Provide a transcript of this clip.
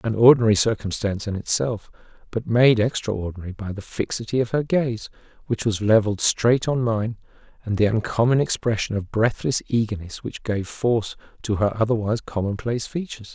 an ordinary circumstance in itself, but made extraordinary by the fixity of her gaze, which was levelled straight on mine, and the uncommon expression of breathless eagerness which gave force to her otherwise commonplace features.